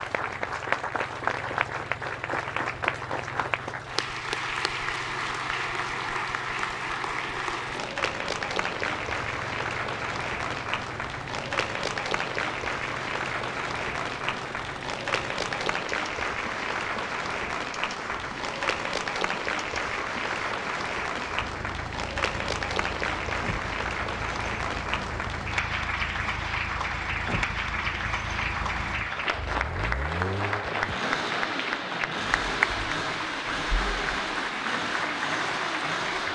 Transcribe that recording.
(no speech)